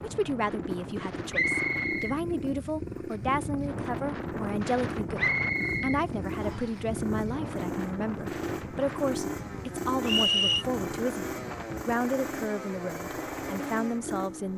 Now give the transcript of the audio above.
Which would you rather be if you had the choice? Divinely beautiful, or dazzlingly clever, or angelically good? And I've never had a pretty dress in my life that I can remember. But of course, it's all the more to look forward to, isn't it? Rounded a curve in the road, and found themselves in